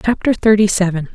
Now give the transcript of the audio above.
Chapter 37.